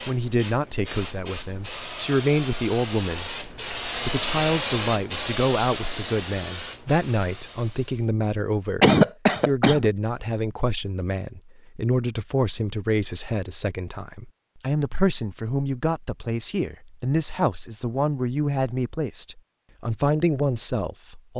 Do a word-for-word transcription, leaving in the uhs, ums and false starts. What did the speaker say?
When he did not take Cosette with him, she remained with the old woman. But the child's delight was to go out with the good man. That night, on thinking the matter over, he regretted not having questioned the man, in order to force him to raise his head a second time. "I am the person for whom you got the place here, and this house is the one where you had me placed." On finding oneself